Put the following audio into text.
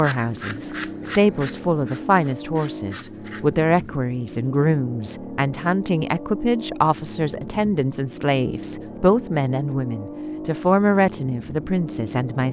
storehouses, stables full of the finest horses, with their equerries and grooms, and hunting equipage, officers, attendants, and slaves, both men and women, to form a retinue for the princess and myself.